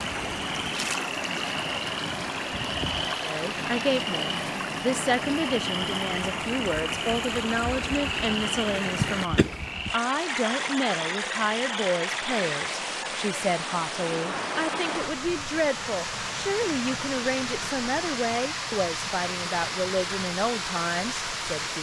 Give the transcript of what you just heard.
I gave name. This second edition demands a few words both of acknowledgement and miscellaneous remark. I don't meddle with hired boys' pairs, she said haughtily. I think it would be dreadful. Surely you can arrange it some other way. Boys fighting about religion in old times, said he.